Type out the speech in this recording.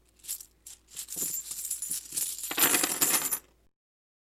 (no speech)